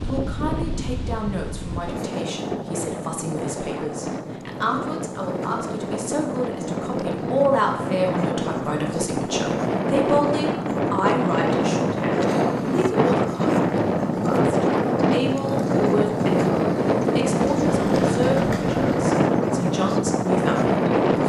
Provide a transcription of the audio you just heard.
"Will kindly take down notes from my dictation," he said, fussing with his papers, "and afterwards I will ask you to be so good as to copy it all out fair on your typewriter for signature. Say boldly, 'I write in shorthand.' These are all the cards. Able, Woolworth, and Co. Exporters of preserved provisions. St. John's, Newfoundland.